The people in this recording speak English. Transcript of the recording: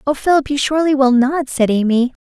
"Oh, Philip, you surely will not," said Amy.